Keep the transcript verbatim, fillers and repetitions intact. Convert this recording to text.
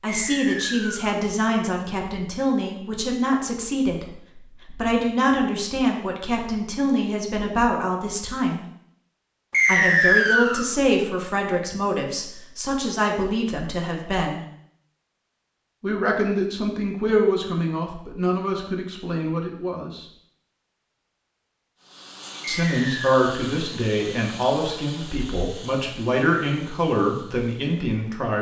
I see that she has had designs on Captain Tilney which have not succeeded, but I do not understand what Captain Tilney has been about all this time." "I have very little to say for Frederick's motives, such as I believe them to have been." "We reckoned that something queer was coming off, but none of us could explain what it was." Simians are to this day an olive skinned people, much lighter in color than the Indian tribes.